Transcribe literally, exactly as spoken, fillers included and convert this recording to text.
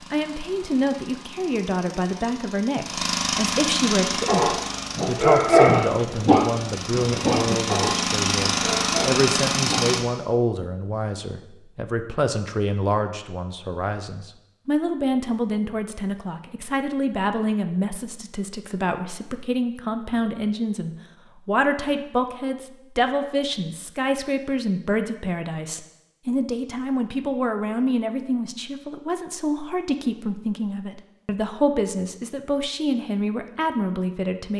I am pained to note that you carry your daughter by the back of her neck, as if she were a kitten. The talk seemed to open with one the brilliant world in which they lived. Every sentence made one older and wiser. Every pleasantry enlarged one's horizons. My little band tumbled in towards ten o'clock, excitedly babbling a mess of statistics about reciprocating compound engines and watertight bulkheads, devilfish and skyscrapers and birds of paradise. In the daytime, when people were around me and everything was cheerful, it wasn't so hard to keep from thinking of it. The whole business is that both she and Henry were admirably fitted to make